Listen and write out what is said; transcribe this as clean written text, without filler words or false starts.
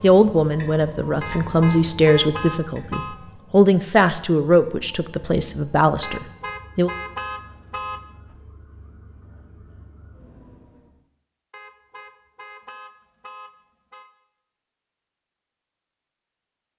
The old woman went up the rough and clumsy stairs with difficulty, holding fast to a rope which took the place of a baluster.